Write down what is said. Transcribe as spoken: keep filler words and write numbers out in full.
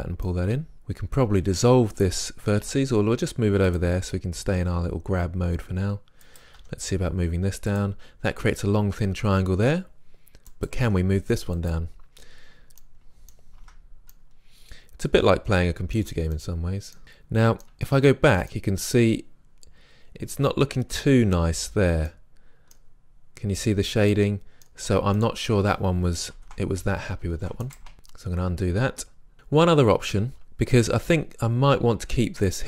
and pull that in. We can probably dissolve this vertices, or we'll just move it over there so we can stay in our little grab mode for now. Let's see about moving this down. That creates a long thin triangle there, but can we move this one down? It's a bit like playing a computer game in some ways. Now if I go back, you can see it's not looking too nice there. Can you see the shading? So I'm not sure that one was, it was that happy with that one. So I'm going to undo that. One other option, because I think I might want to keep this